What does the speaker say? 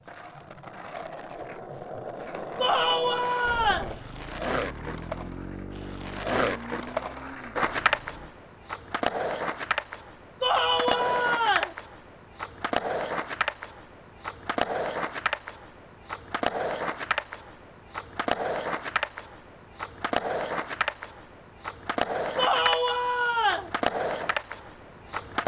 Boa! Boa! Boa!